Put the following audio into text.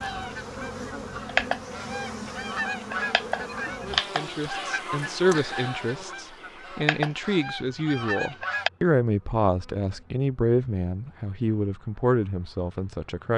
Interests and service interests, and intrigues as usual. Here I may pause to ask any brave man how he would have comported himself in such a crisis.